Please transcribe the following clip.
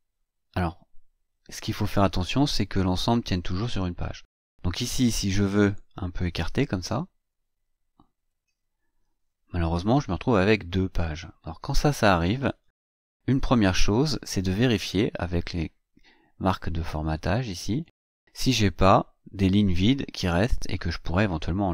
Alors, ce qu'il faut faire attention, c'est que l'ensemble tienne toujours sur une page. Donc ici, si je veux un peu écarter comme ça, malheureusement, je me retrouve avec 2 pages. Alors quand ça arrive, une première chose, c'est de vérifier avec les marques de formatage ici, si j'ai pas des lignes vides qui restent et que je pourrais éventuellement enlever.